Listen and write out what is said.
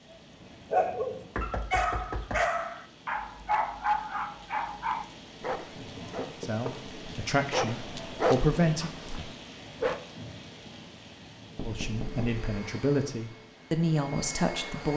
Sound, attraction, or preventing and impenetrability. The knee almost touched the board.